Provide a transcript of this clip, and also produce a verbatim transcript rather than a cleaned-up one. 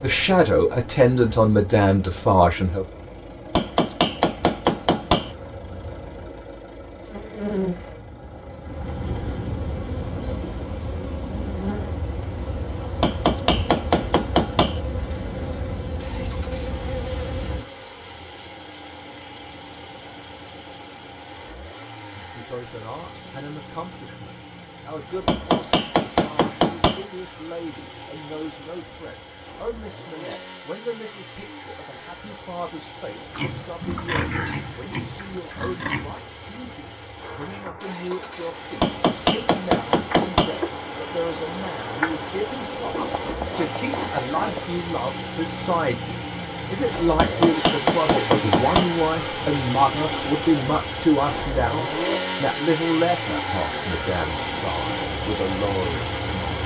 The shadow attendant on Madame Defarge and her... Because there are, and an accomplishment. Our good Master Defarge is a serious lady, and knows no French. Oh, Miss Manette, when the little picture of a happy father's face pops up in your head, when you see your own bright beauty springing up anew at your feet, think now and then that there is a man who would give his life to keep a life you love beside you. Is it likely that the trouble of one wife and mother would be much to us now? That little letter, asked Madame Defarge, with a lowering smile.